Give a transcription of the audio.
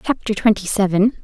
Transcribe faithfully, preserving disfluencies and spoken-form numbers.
Chapter twenty-seven.